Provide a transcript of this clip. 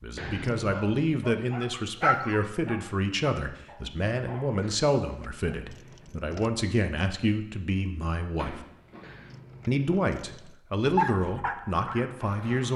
Because I believe that in this respect we are fitted for each other, as man and woman seldom are fitted. But I once again ask you to be my wife. I need Dwight, a little girl, not yet 5 years old.